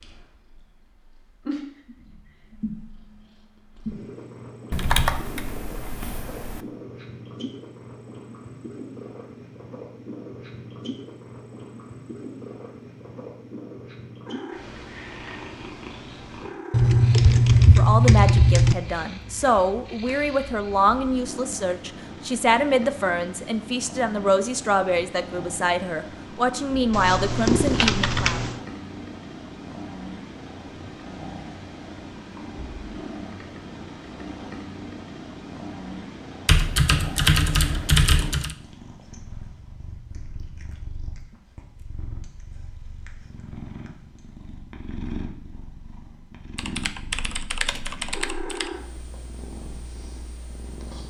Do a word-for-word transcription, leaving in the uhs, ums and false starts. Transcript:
All the magic gift had done. So, weary with her long and useless search, she sat amid the ferns and feasted on the rosy strawberries that grew beside her, watching meanwhile the crimson evening cloud.